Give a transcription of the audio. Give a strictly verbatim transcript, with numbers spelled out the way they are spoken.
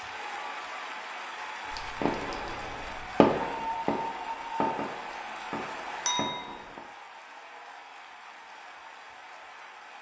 (no speech)